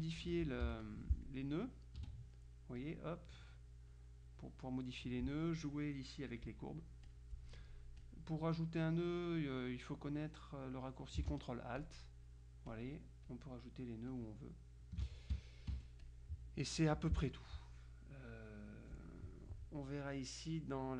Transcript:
modifier les nœuds. Vous voyez, hop, pour modifier les nœuds, jouer ici avec les courbes. Pour rajouter un nœud, il faut connaître le raccourci CTRL-ALT. Voilà, on peut rajouter les nœuds où on veut. Et c'est à peu près tout. On verra ici dans